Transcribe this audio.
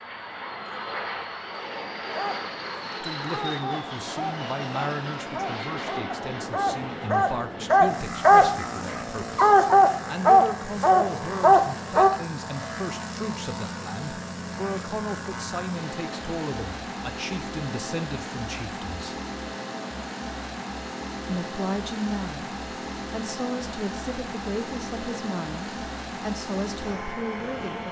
The glittering reef is seen by mariners who traverse the extensive sea in barks built expressly for that purpose, and other O'Connell herbs and fatlings and first fruits of that land, where O'Connell Fitzsimon takes toll of them, a chieftain descended from chieftains. An obliging man, and so as to exhibit the greatness of his mind, and so as to appear worthy of